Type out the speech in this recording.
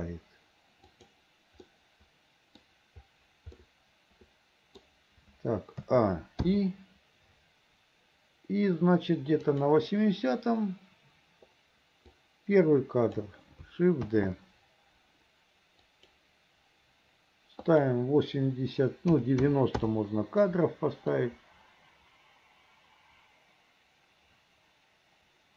Так, и значит где-то на 80-м первый кадр. Shift-D. Ставим 80, 90 можно кадров поставить.